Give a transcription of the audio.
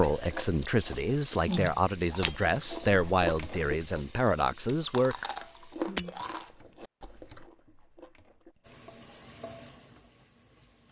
eccentricities, like their oddities of dress, their wild theories and paradoxes, were...